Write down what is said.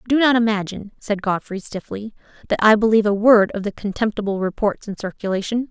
"Do not imagine," said Godfrey stiffly, "that I believe a word of the contemptible reports in circulation.